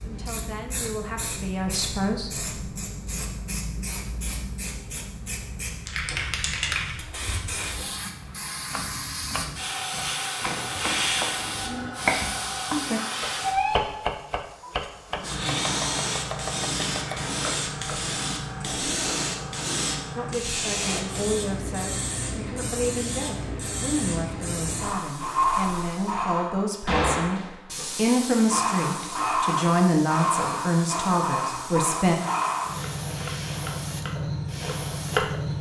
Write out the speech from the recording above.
Until then, you will have to be, I suppose. Not with all you have said, you cannot believe in death. When you after your silent, and then called those passing in from the street to join the knots of Ernest Taugert were spent